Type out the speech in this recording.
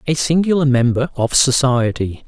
a singular member of society.